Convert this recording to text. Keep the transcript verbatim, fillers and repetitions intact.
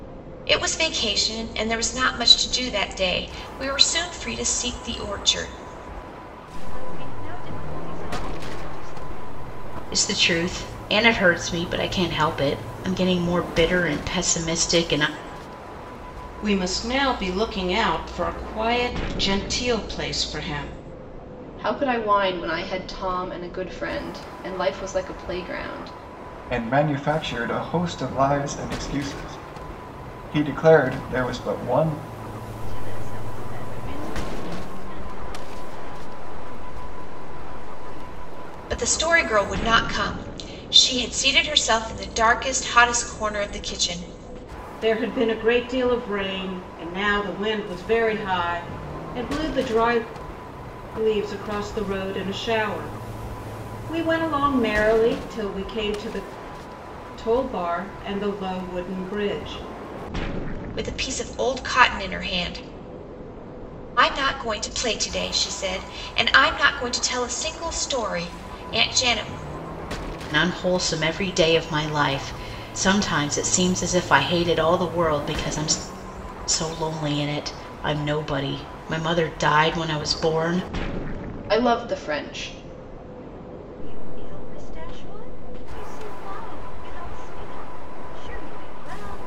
It was vacation, and there was not much to do that day. We were soon free to seek the orchard. It's the truth, and it hurts me, but I can't help it. I'm getting more bitter and pessimistic, and I... We must now be looking out for a quiet, genteel place for him. How could I whine when I had Tom and a good friend, and life was like a playground? And manufactured a host of lies and excuses. He declared there was but one. But the story girl would not come. She had seated herself in the darkest, hottest corner of the kitchen. There had been a great deal of rain, and now the wind was very high, and blew the dry leaves across the road in a shower. We went along merrily till we came to the toll bar and the low wooden bridge. With a piece of old cotton in her hand. "I'm not going to play today," she said, "and I'm not going to tell a single story. Aunt Janet..." Unwholesome every day of my life. Sometimes it seems as if I hated all the world because I'm so lonely in it. I'm nobody. My mother died when I was born. I loved the French.